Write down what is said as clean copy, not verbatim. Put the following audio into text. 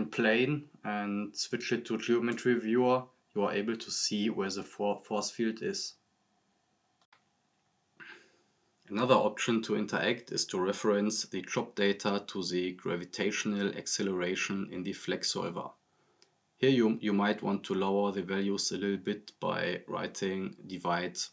plane and switch it to Geometry Viewer, you are able to see where the force field is. Another option to interact is to reference the job data to the gravitational acceleration in the Flex solver. Here you might want to lower the values a little bit by writing divide